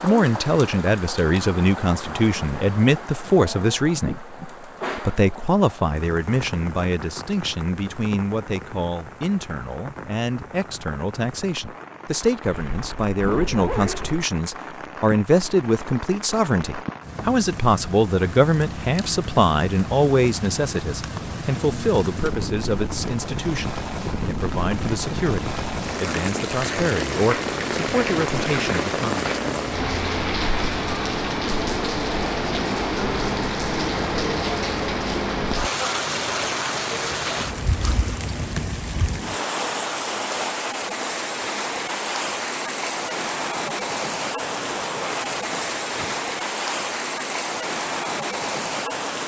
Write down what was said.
The more intelligent adversaries of the new Constitution admit the force of this reasoning, but they qualify their admission by a distinction between what they call internal and external taxation. The state governments, by their original constitutions, are invested with complete sovereignty. How is it possible that a government half supplied and always necessitous can fulfill the purposes of its institution, can provide for the security, advance the prosperity, or support the reputation of the colony?